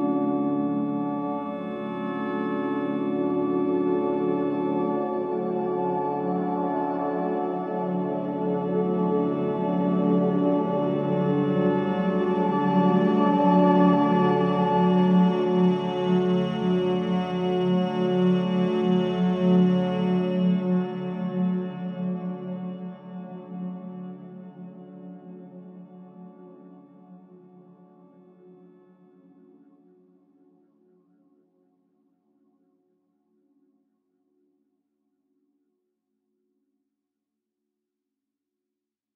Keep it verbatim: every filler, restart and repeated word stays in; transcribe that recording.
(no speech)